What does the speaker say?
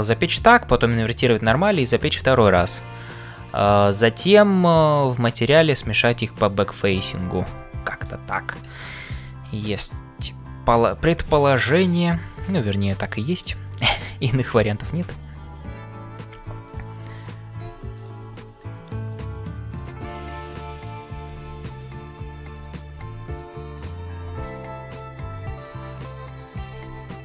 запечь так, потом инвертировать нормали и запечь второй раз. Затем в материале смешать их по бэкфейсингу. Как-то так. Есть предположение. Ну, вернее, так и есть. Иных вариантов нет.